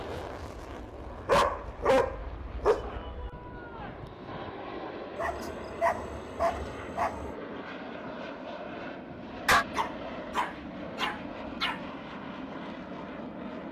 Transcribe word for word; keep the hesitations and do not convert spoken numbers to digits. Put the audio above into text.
(no speech)